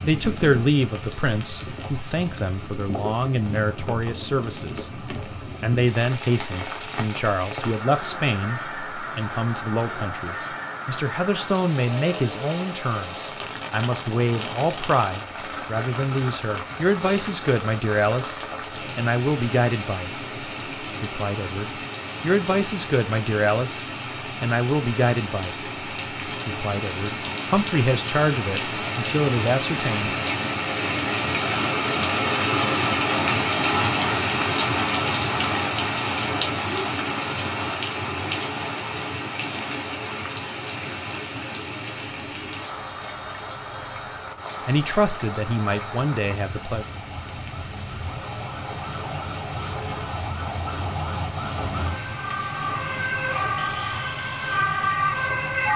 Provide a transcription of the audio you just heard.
They took their leave of the prince, who thanked them for their long and meritorious services, and they then hastened to King Charles, who had left Spain and come to the Low Countries. "Mr. Heatherstone may make his own terms. I must waive all pride rather than lose her." "Your advice is good, my dear Alice, and I will be guided by it," replied Edward. "Your advice is good, my dear Alice, and I will be guided by it," replied Edward. "Humphrey has charge of it until it is ascertained and he trusted that he might one day have the pleasure.